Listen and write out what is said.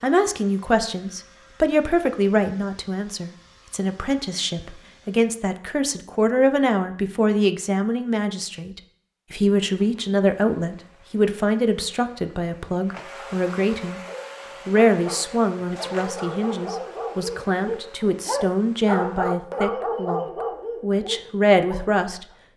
I'm asking you questions, but you're perfectly right not to answer. It's an apprenticeship against that cursed quarter of an hour before the examining magistrate. If he were to reach another outlet, he would find it obstructed by a plug or a grating, rarely swung on its rusty hinges, was clamped to its stone jamb by a thick lock, which, red with rust,